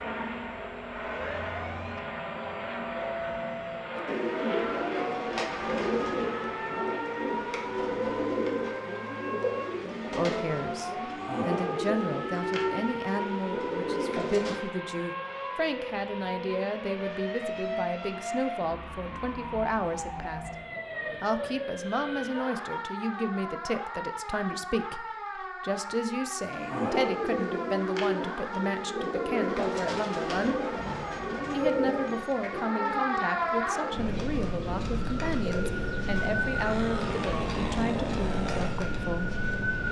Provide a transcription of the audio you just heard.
or hares, and in general that of any animal which is forbidden for the Jew. Frank had an idea they would be visited by a big snowfall before 24 hours had passed. I'll keep as mum as an oyster till you give me the tip that it's time to speak. Just as you say, Teddy couldn't have been the one to put the match to the camp over at Lumber Run. He had never before come in contact with such an agreeable lot of companions, and every hour of the day he tried to prove himself grateful.